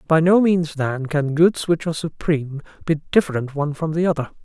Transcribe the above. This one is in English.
By no means, then, can goods which are supreme be different one from the other.